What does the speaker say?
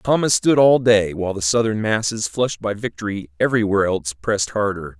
Hamas stood all day while the southern masses, flushed by victory everywhere else, pressed harder.